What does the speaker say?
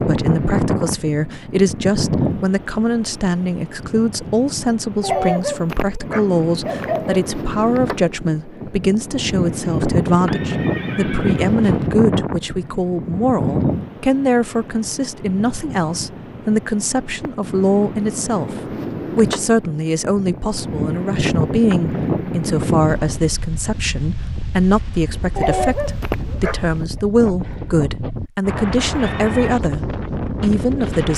But in the practical sphere, it is just when the common understanding excludes all sensible springs from practical laws that its power of judgment begins to show itself to advantage. The preeminent good, which we call moral, can therefore consist in nothing else than the conception of law in itself, which certainly is only possible in a rational being, insofar as this conception, and not the expected effect, determines the will good, and the condition of every other, even of the